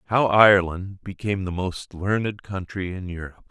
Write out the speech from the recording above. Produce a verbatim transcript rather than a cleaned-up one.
How Ireland became the most learned country in Europe.